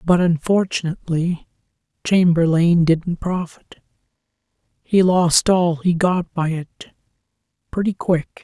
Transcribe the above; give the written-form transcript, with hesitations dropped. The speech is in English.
But unfortunately, Chamberlain didn't profit. He lost all he got by it, pretty quick.